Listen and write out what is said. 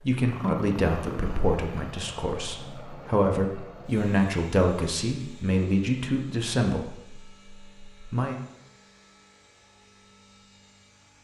You can hardly doubt the purport of my discourse. However, your natural delicacy may lead you to dissemble. My